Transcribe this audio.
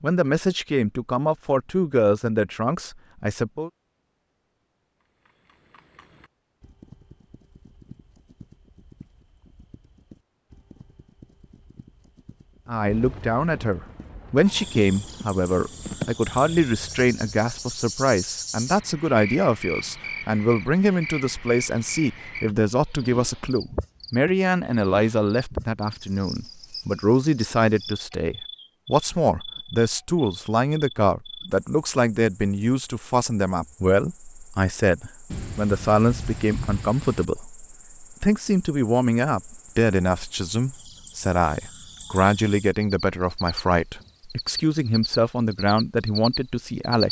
When the message came to come up for 2 girls and their trunks, I suppose I looked down at her. When she came, however, I could hardly restrain a gasp of surprise. "And that's a good idea of yours, and we'll bring him into this place and see if there's aught to give us a clue." Marianne and Eliza left that afternoon, but Rosie decided to stay. What's more, there's stools lying in the car that looks like they had been used to fasten them up. "Well," I said, when the silence became uncomfortable. "Things seem to be warming up." "Dead enough, Chisholm," said I, gradually getting the better of my fright. Excusing himself on the ground that he wanted to see Alex,